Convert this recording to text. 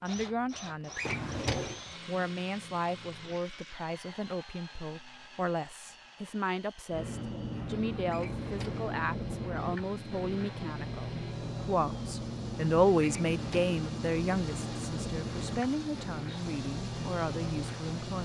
underground Chinatown, where a man's life was worth the price of an opium pill or less. His mind obsessed, Jimmy Dale's physical acts were almost wholly mechanical. Quotes, and always made game of their youngest sister for spending her time in reading or other useful employment.